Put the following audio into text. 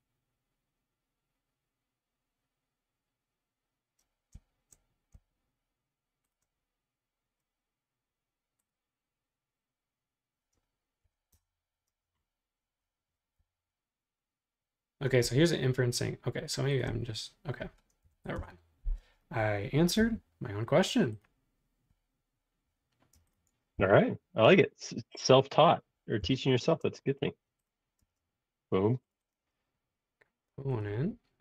Okay, so here's an inferencing. Okay, so maybe I'm just, okay, never mind. I answered my own question. All right, I like it. Self-taught or teaching yourself, that's a good thing. Boom. Component.